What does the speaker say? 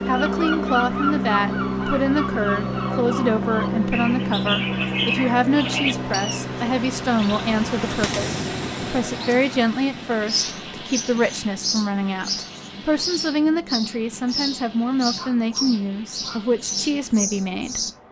Have a clean cloth in the vat, put in the curd, close it over, and put on the cover. If you have no cheese press, a heavy stone will answer the purpose. Press it very gently at first to keep the richness from running out. Persons living in the country sometimes have more milk than they can use, of which cheese may be made.